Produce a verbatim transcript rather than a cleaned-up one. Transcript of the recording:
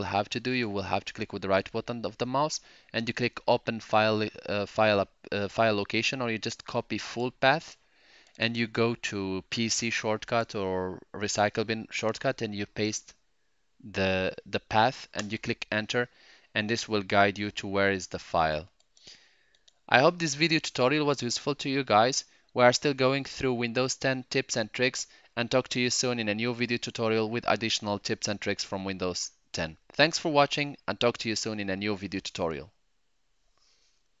have to do, you will have to click with the right button of the mouse and you click open file uh, file uh, file location, or you just copy full path and you go to P C shortcut or recycle bin shortcut and you paste the the path and you click enter, and this will guide you to where is the file. I hope this video tutorial was useful to you guys. We are still going through Windows ten tips and tricks, and talk to you soon in a new video tutorial with additional tips and tricks from Windows ten. Thanks for watching, and talk to you soon in a new video tutorial.